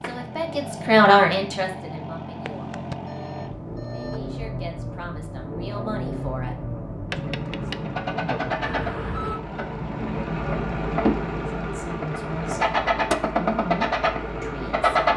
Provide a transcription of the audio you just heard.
So if Beckett's crowd aren't interested in bumping you off, maybe Shirk gets promised them real money for it.